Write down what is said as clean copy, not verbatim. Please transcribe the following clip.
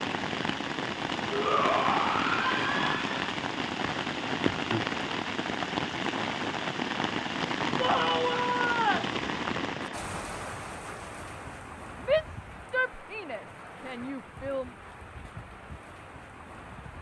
(no speech)